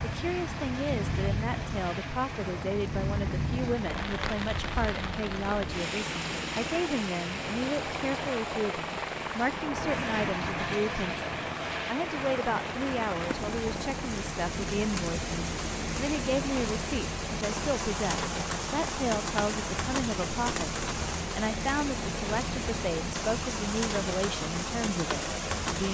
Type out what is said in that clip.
The curious thing is that in that tale the prophet is aided by one of the few women who play much part in the hagiology of Islamism. I gave him them, and he looked carefully through them, marking certain items with a blue pencil. I had to wait about 3 hours while he was checking the stuff with the invoices. Then he gave me a receipt, which I still possess. That tale tells of the coming of a prophet, and I found that the Select of the Faith spoke of the new revelation in terms of it, being